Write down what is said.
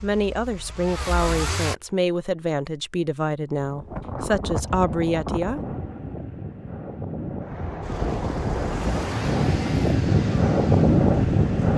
Many other spring flowering plants may with advantage be divided now, such as Aubrietia,